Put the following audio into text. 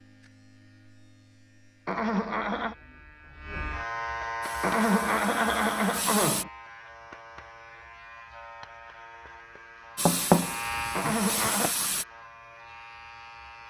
(no speech)